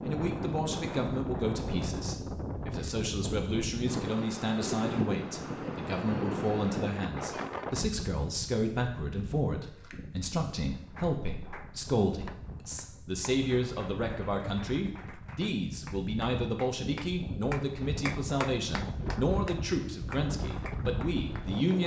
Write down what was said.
In a week the Bolshevik government will go to pieces. If the socialist revolutionaries could only stand aside and wait, the government would fall into their hands. The 6 girls scurried backward and forward, instructing, helping, scolding. The saviors of the wreck of our country, these will be neither the Bolsheviki, nor the Committee for Salvation, nor the troops of Kerensky, but we, the Union